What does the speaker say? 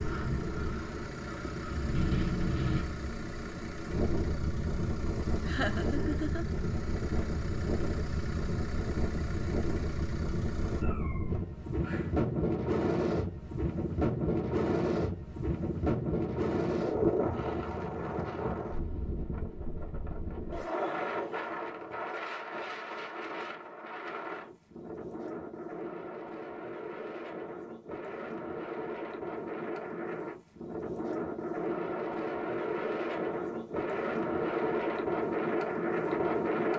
(no speech)